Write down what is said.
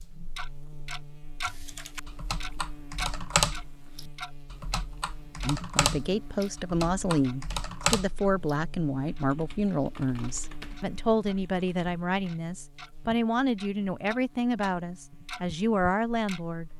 Like the gatepost of a mausoleum stood the 4 black and white marble funeral urns. I haven't told anybody that I'm writing this, but I wanted you to know everything about us, as you are our landlord.